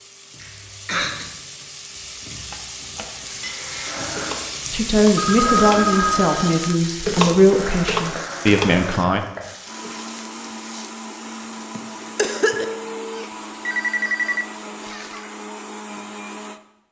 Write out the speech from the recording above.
She told Mr. Darling himself in his youth, on the real occasion. Leave me and Kai.